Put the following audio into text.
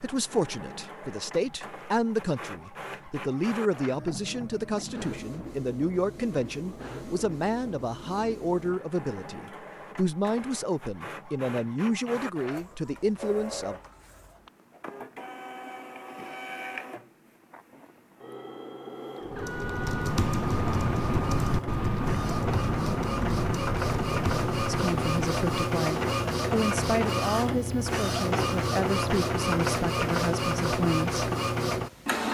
It was fortunate for the state and the country that the leader of the opposition to the Constitution in the New York Convention was a man of a high order of ability, whose mind was open in an unusual degree to the influence of who, in spite of all his misfortunes, would ever speak with some respect of her husband's employments.